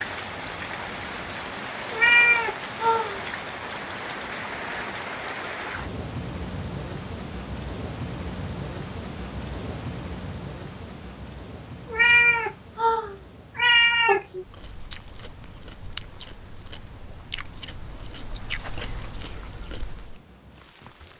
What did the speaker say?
(no speech)